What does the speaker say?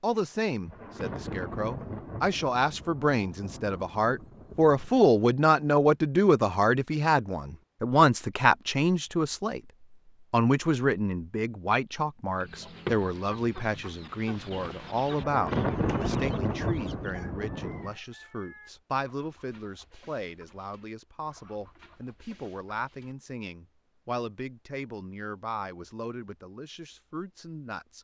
"All the same," said the Scarecrow, "I shall ask for brains instead of a heart, for a fool would not know what to do with a heart if he had one." At once the cap changed to a slate, on which was written in big white chalk marks. There were lovely patches of greensward all about, with stately trees bearing rich and luscious fruits. 5 little fiddlers played as loudly as possible, and the people were laughing and singing, while a big table near by was loaded with delicious fruits and nuts,